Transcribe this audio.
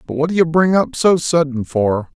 But what do you bring up so sudden for?